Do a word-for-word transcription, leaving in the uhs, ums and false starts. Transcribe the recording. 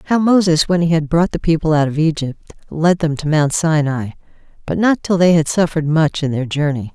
How Moses, when he had brought the people out of Egypt, led them to Mount Sinai, but not till they had suffered much in their journey.